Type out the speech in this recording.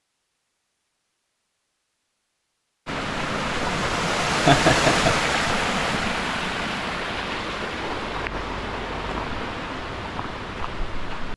(no speech)